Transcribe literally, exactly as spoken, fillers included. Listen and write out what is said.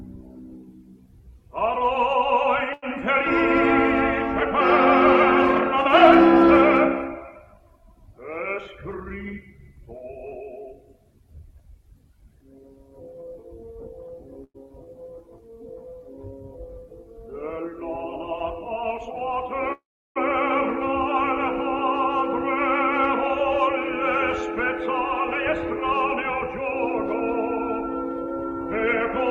(no speech)